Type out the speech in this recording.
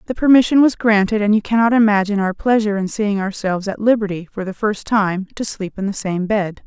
The permission was granted, and you cannot imagine our pleasure in seeing ourselves at liberty, for the first time, to sleep in the same bed.